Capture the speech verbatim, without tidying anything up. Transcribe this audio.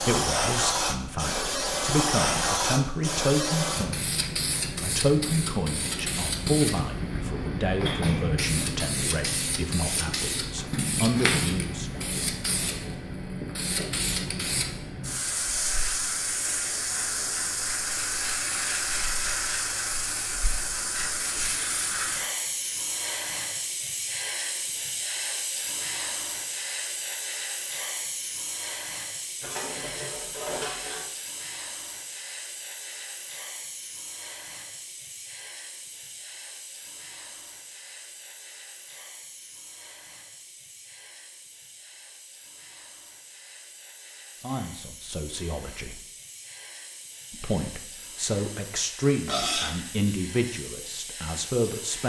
It was, in fact, to become a temporary token coin, a token coinage of full value for the day of conversion at any rate, if not afterwards, under the news. Science of sociology. Point. So extreme and individualist as Herbert Spencer